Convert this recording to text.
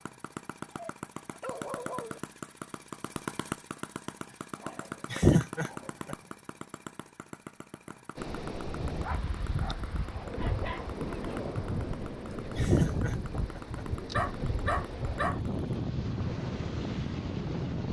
(no speech)